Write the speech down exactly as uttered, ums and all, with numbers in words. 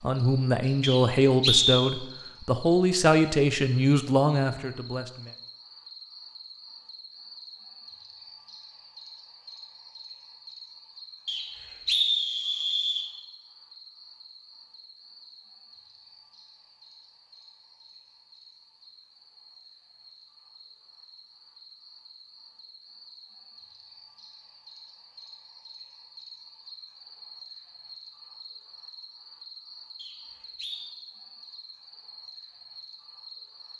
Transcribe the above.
on whom the angel hail bestowed, the holy salutation used long after to blessed Mary.